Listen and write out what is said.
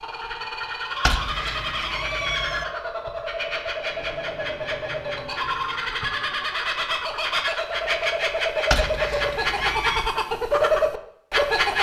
(no speech)